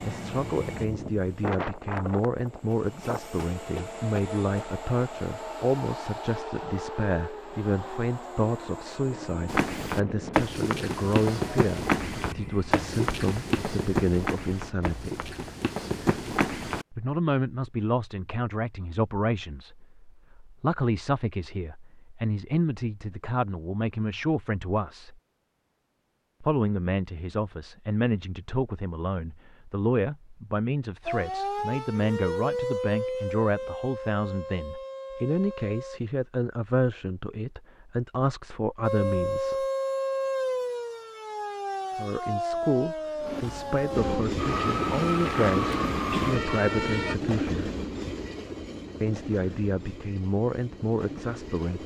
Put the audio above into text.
The struggle against the idea became more and more exasperating, made life a torture, almost suggested despair, even faint thoughts of suicide, and especially a growing fear that it was a symptom of the beginning of insanity. But not a moment must be lost in counteracting his operations. Luckily Suffolk is here, and his enmity to the Cardinal will make him a sure friend to us. Following the man to his office, and managing to talk with him alone, the lawyer, by means of threats, made the man go right to the bank and draw out the whole 1,000 then. In any case, he had an aversion to it, and asked for other means. In school, in spite of her teaching only French in a private institution. Against the idea became more and more exasperating.